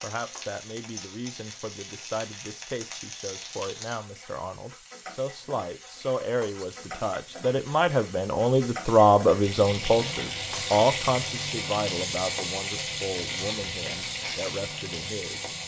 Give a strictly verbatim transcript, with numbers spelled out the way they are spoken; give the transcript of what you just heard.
Perhaps that may be the reason for the decided distaste he shows for it now, Mister Arnold. So slight, so airy was the touch, that it might have been only the throb of his own pulses, all consciously vital about the wonderful woman hand that rested in his.